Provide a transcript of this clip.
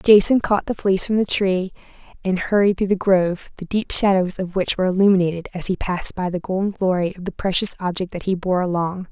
Jason caught the fleece from the tree and hurried through the grove, the deep shadows of which were illuminated as he passed by the golden glory of the precious object that he bore along.